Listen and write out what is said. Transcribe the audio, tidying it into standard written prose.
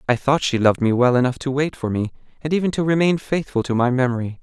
I thought she loved me well enough to wait for me, and even to remain faithful to my memory.